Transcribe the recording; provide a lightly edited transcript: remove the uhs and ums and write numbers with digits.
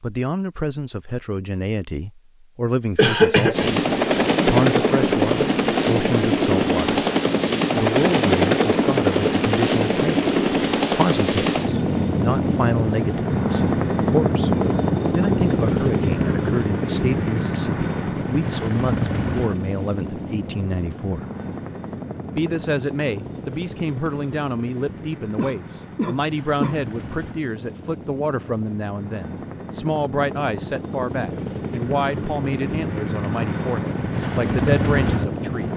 But the omnipresence of heterogeneity, or living fishes also, ponds of fresh water, oceans of salt water. The world really is thought of as a condition of things, positives, not final negatives. Of course. Then I think of a hurricane that occurred in the state of Mississippi, weeks or months before May 11th, 1894. Be this as it may, the beast came hurtling down on me lip deep in the waves, a mighty brown head with pricked ears that flicked the water from them now and then, small bright eyes set far back, and wide palmated antlers on a mighty forehead, like the dead branches of a tree.